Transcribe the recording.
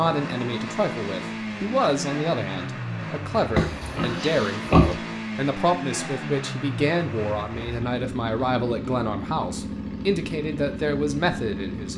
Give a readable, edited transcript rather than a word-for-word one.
not an enemy to trifle with. He was, on the other hand, a clever and daring foe, and the promptness with which he began war on me the night of my arrival at Glenarm House indicated that there was method in his